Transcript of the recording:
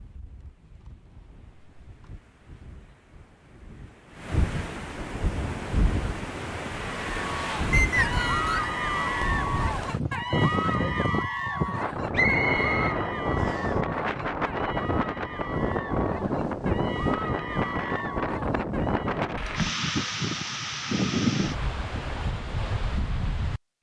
(no speech)